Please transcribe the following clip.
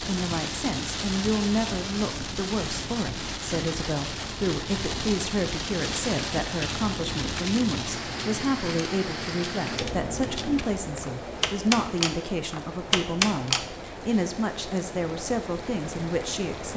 in the right sense, and you'll never look the worse for it," said Isabel, who, if it pleased her to hear it said that her accomplishments were numerous, was happily able to reflect that such complacency was not the indication of a feeble mind, inasmuch as there were several things in which she excelled.